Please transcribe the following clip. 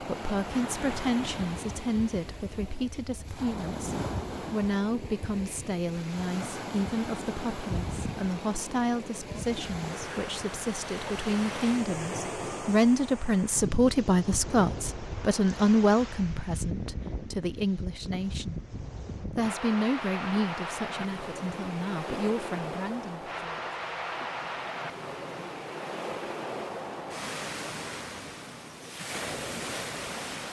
But Perkins' pretensions, attended with repeated disappointments, were now become stale in the eyes even of the populace, and the hostile dispositions which subsisted between the kingdoms rendered a prince supported by the Scots but an unwelcome present to the English nation. There has been no great need of such an effort until now, but your friend Brandon.